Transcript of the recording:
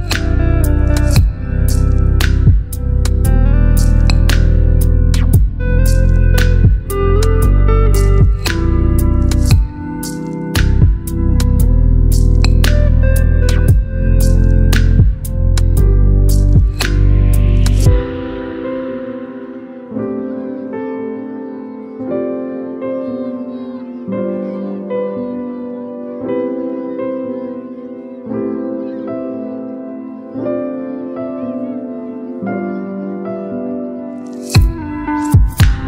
(no speech)